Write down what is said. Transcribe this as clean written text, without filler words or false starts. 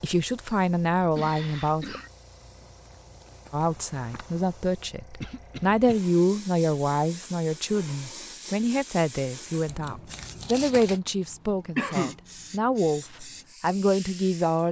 If you should find an arrow lying about outside, do not touch it, neither you, nor your wives, nor your children." When he had said this, he went out. Then the Raven chief spoke and said, "Now, Wolf, I am going to give our